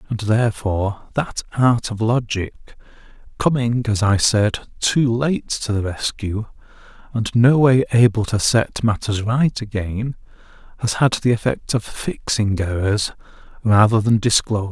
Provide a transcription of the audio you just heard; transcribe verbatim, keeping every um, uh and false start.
and therefore that art of logic, coming, as I said, too late to the rescue, and no way able to set matters right again, has had the effect of fixing errors rather than disclosing